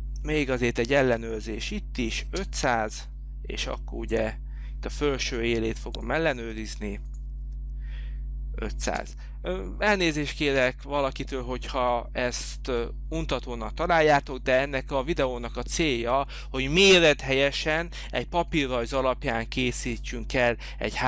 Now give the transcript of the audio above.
még azért egy ellenőrzés itt is, 500, és akkor ugye itt a felső élét fogom ellenőrizni, 500. Elnézést kérek valakitől, hogyha ezt untatónak találjátok, de ennek a videónak a célja, hogy mérethelyesen egy papírrajz alapján készítsünk el egy